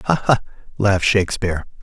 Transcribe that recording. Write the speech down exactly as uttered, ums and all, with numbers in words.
"Ha ha," laughed Shakespeare.